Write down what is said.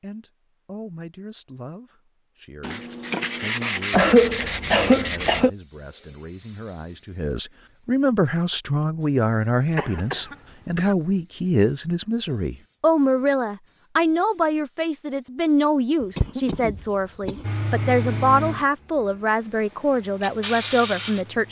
And, oh, my dearest love, she urged, hanging his breast and raising her eyes to his. Remember how strong we are in our happiness, and how weak he is in his misery. Oh, Marilla, I know by your face that it's been no use, she said sorrowfully. But there's a bottle half full of raspberry cordial that was left over from the church